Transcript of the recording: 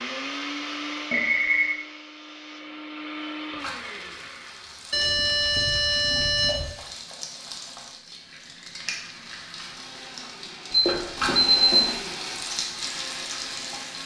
(no speech)